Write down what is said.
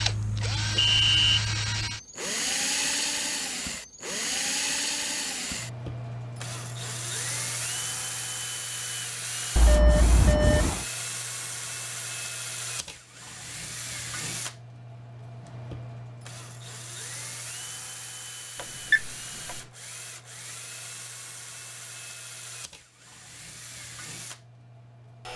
(no speech)